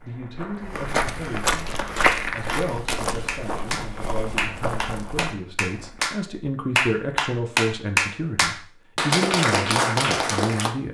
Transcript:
The utility of intelligence as well to possess factions and provide the internal tranquility of states as to increase their external force and security is in reality not the main idea.